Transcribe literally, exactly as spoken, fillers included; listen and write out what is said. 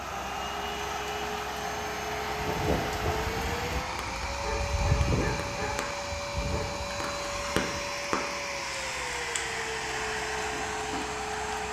(no speech)